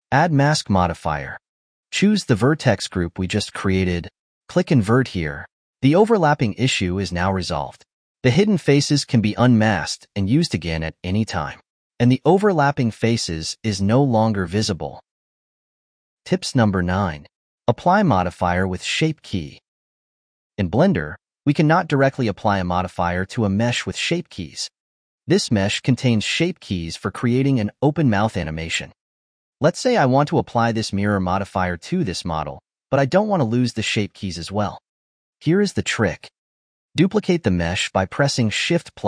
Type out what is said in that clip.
Add mask modifier. Choose the vertex group we just created. Click Invert here. The overlapping issue is now resolved. The hidden faces can be unmasked and used again at any time. And the overlapping faces is no longer visible. Tips number 9. Apply modifier with Shape Key. In Blender, we cannot directly apply a modifier to a mesh with shape keys. This mesh contains shape keys for creating an open mouth animation. Let's say I want to apply this mirror modifier to this model, but I don't want to lose the shape keys as well. Here is the trick. Duplicate the mesh by pressing Shift+